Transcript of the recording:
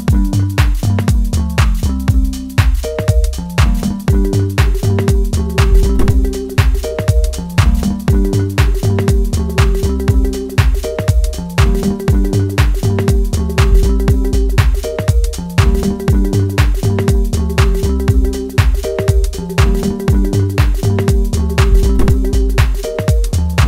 (no speech)